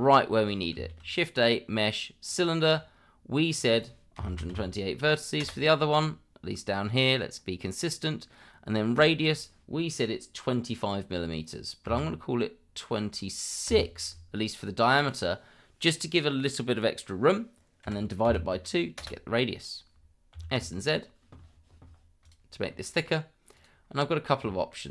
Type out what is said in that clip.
right where we need it. Shift A, mesh, cylinder. We said 128 vertices for the other one, at least down here. Let's be consistent. And then radius, we said it's 25 millimeters, but I'm going to call it 26, at least for the diameter, just to give a little bit of extra room, and then divide it by 2 to get the radius. S and Z to make this thicker. And I've got a couple of options.